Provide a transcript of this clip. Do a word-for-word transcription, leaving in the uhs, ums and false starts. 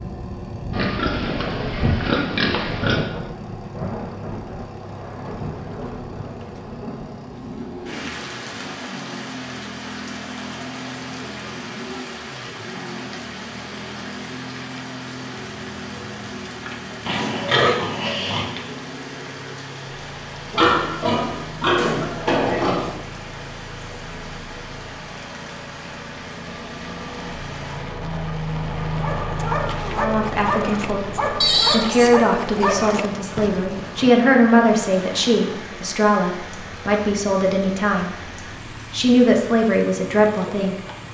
Of African slaves, and carried off to be sold into slavery. She had heard her mother say that she, Estralla, might be sold at any time. She knew that slavery was a dreadful thing,